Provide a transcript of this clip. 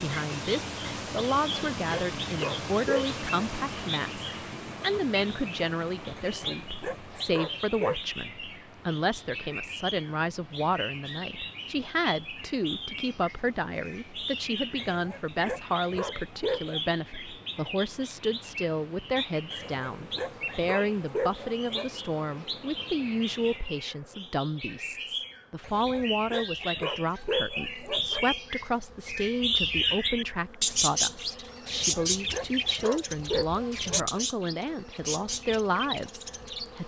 Behind this, the logs were gathered in an orderly, compact mass, and the men could generally get their sleep, save for the watchman, unless there came a sudden rise of water in the night. She had, too, to keep up her diary that she had begun for Bess Harley's particular benefit. The horses stood still with their heads down, bearing the buffeting of the storm with the usual patience of dumb beasts. The falling water was like a drop curtain, swept across the stage of the open-tracked sawdust. She believed 2 children belonging to her uncle and aunt had lost their lives, had